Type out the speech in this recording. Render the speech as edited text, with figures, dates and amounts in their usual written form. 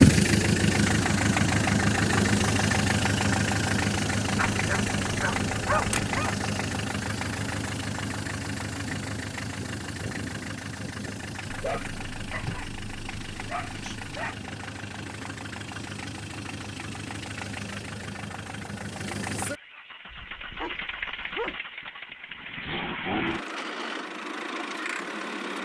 (no speech)